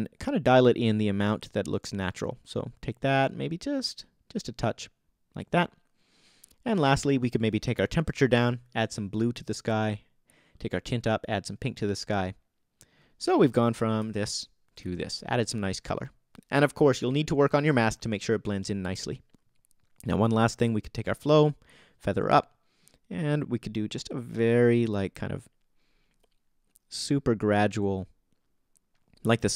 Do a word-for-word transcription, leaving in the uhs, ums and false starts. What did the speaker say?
kind of dial it in the amount that looks natural. So take that, maybe just, just a touch like that. And lastly, we could maybe take our temperature down, add some blue to the sky, take our tint up, add some pink to the sky. So we've gone from this to this, added some nice color. And of course, you'll need to work on your mask to make sure it blends in nicely. Now, one last thing, we could take our flow, feather up, and we could do just a very like kind of super gradual, like the